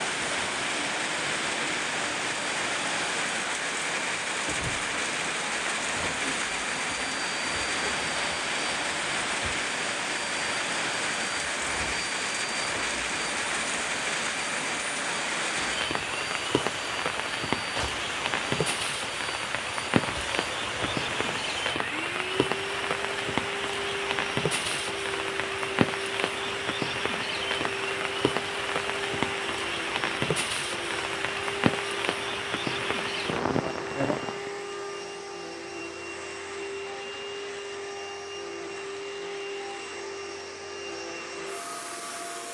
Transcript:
(no speech)